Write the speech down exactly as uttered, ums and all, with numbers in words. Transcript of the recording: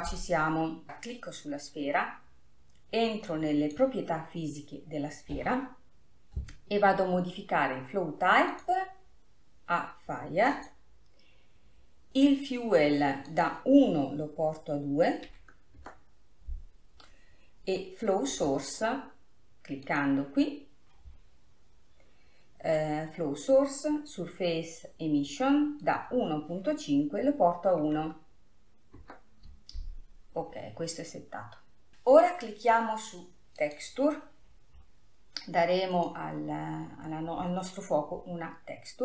Ci siamo, clicco sulla sfera, entro nelle proprietà fisiche della sfera e vado a modificare il flow type a fire, il fuel da uno lo porto a due e flow source, cliccando qui, eh, flow source, surface emission da uno virgola cinque lo porto a uno. Ok, questo è settato. Ora clicchiamo su texture, daremo al, alla, al nostro fuoco una texture.